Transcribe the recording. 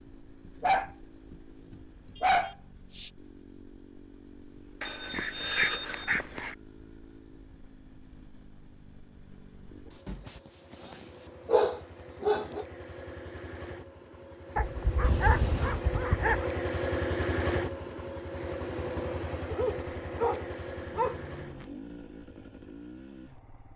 (no speech)